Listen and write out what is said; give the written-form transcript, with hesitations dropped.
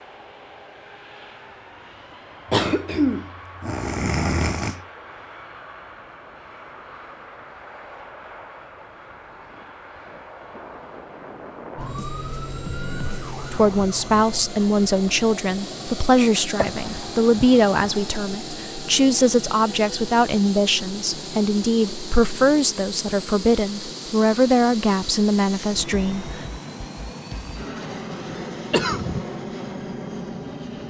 toward one's spouse and one's own children. The pleasure striving, the libido as we term it, chooses its objects without inhibitions, and indeed prefers those that are forbidden, wherever there are gaps in the manifest dream.